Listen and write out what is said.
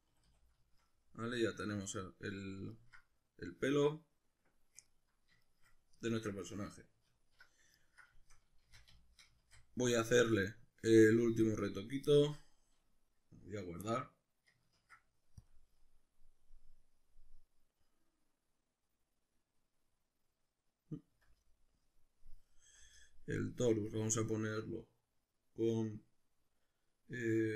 Vale, ya tenemos el pelo de nuestro personaje. Voy a hacerle el último retoquito. Voy a guardar. El torus vamos a ponerlo con